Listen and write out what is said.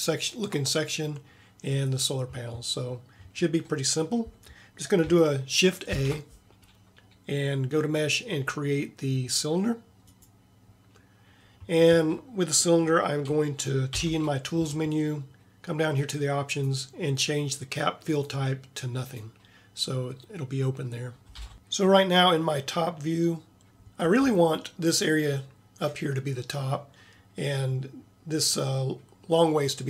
looking section and the solar panels. So should be pretty simple. I'm just going to do a Shift A and go to Mesh and create the cylinder. And with the cylinder, I'm going to T in my Tools menu, come down here to the options, and change the cap fill type to nothing. So it'll be open there. So right now in my top view, I really want this area up here to be the top and this long ways to be